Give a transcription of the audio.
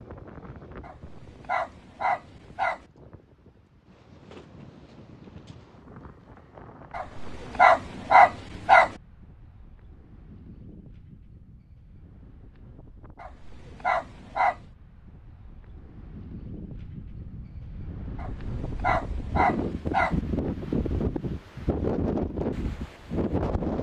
(no speech)